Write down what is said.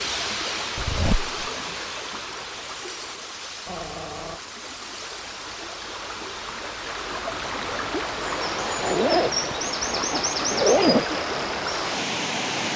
(no speech)